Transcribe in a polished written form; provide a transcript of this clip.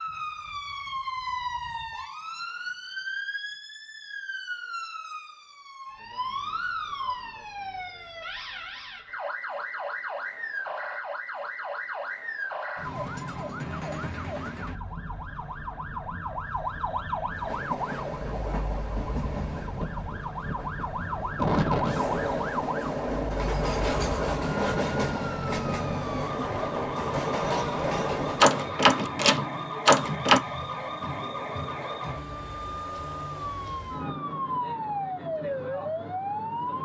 (no speech)